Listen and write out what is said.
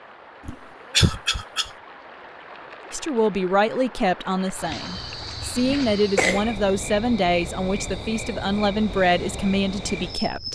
Easter will be rightly kept on the same, seeing that it is one of those 7 days on which the Feast of Unleavened Bread is commanded to be kept.